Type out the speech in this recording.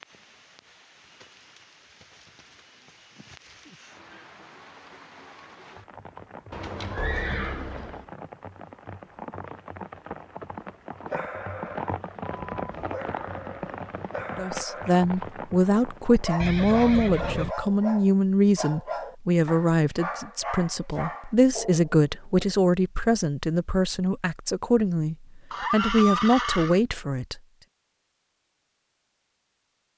Thus, then, without quitting the moral knowledge of common human reason, we have arrived at its principle. This is a good which is already present in the person who acts accordingly, and we have not to wait for it.